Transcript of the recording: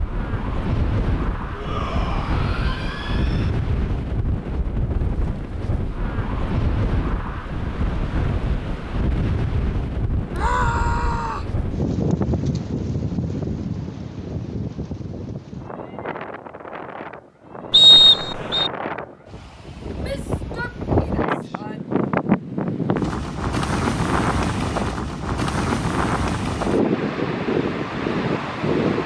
(no speech)